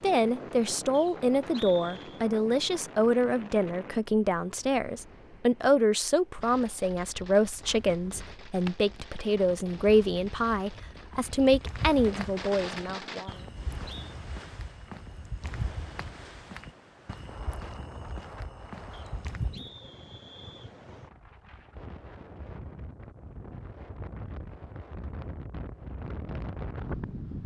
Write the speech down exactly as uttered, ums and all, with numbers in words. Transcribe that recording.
Then there stole in at the door a delicious odor of dinner cooking downstairs, an odor so promising as to roast chickens and baked potatoes and gravy and pie as to make any little boy's mouth water.